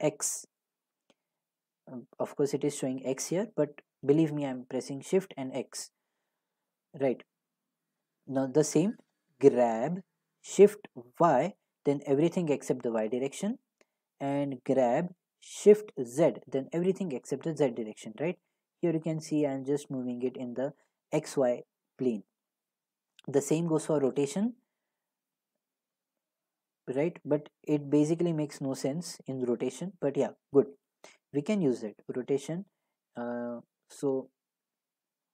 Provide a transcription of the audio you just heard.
X. Of course it is showing X here, but believe me, I'm pressing Shift and X. Right. Now the same, grab, Shift Y, then everything except the Y direction, and grab, Shift Z, then everything except the Z direction, right? Here you can see I'm just moving it in the XY plane. The same goes for rotation, right? But it basically makes no sense in rotation, but yeah, good. We can use it, rotation. So